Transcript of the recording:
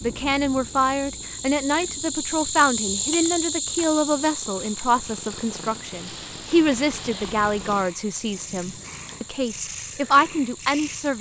The cannon were fired, and at night the patrol found him hidden under the keel of a vessel in process of construction. He resisted the galley guards who seized him. The case, if I can do any service